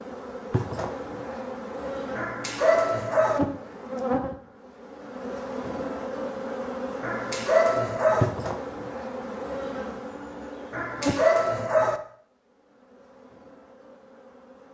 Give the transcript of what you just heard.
(no speech)